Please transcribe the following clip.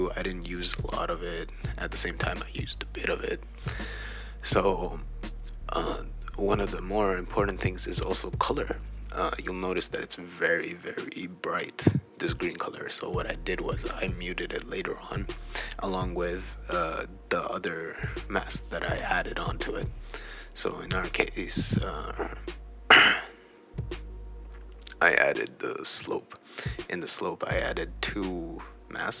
I didn't use a lot of it. At the same time, I used a bit of it. So one of the more important things is also color. You'll notice that it's very, very bright, this green color. So what I did was I muted it later on, along with the other mask that I added onto it. So in our case, I added the slope. In the slope, I added 2 masks.